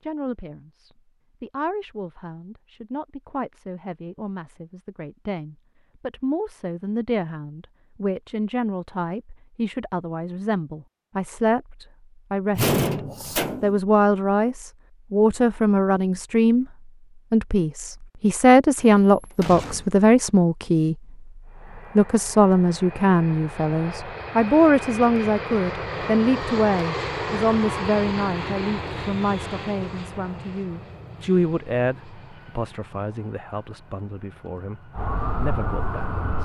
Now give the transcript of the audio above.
General appearance. The Irish Wolfhound should not be quite so heavy or massive as the Great Dane, but more so than the Deerhound, which, in general type, he should otherwise resemble. I slept, I rested, there was wild rice, water from a running stream, and peace. He said as he unlocked the box with a very small key, "Look as solemn as you can, you fellows." I bore it as long as I could, then leaped away, as on this very night I leaped from my stockade and swam to you. Dewey would add, apostrophizing the helpless bundle before him, "Never go backwards."